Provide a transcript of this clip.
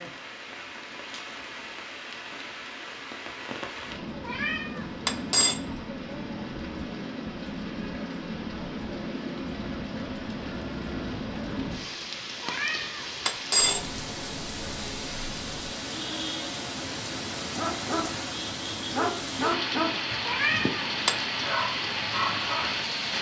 (no speech)